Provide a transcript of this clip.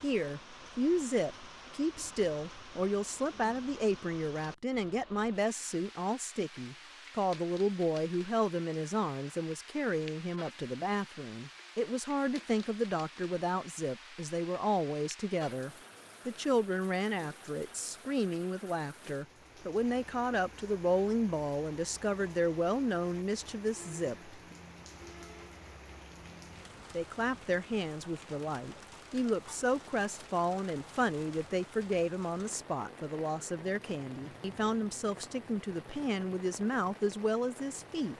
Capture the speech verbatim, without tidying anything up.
Here, use zip. Keep still, or you'll slip out of the apron you're wrapped in and get my best suit all sticky," called the little boy who held him in his arms and was carrying him up to the bathroom. It was hard to think of the doctor without Zip, as they were always together. The children ran after it, screaming with laughter, but when they caught up to the rolling ball and discovered their well-known mischievous Zip, they clapped their hands with delight. He looked so crestfallen and funny that they forgave him on the spot for the loss of their candy. He found himself sticking to the pan with his mouth as well as his feet.